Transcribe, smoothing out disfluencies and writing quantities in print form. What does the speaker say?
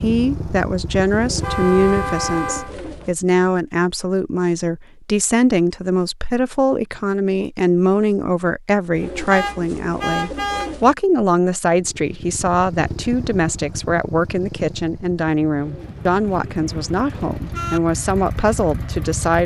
He that was generous to munificence is now an absolute miser, descending to the most pitiful economy and moaning over every trifling outlay. Walking along the side street, he saw that 2 domestics were at work in the kitchen and dining room. John Watkins was not home and was somewhat puzzled to decide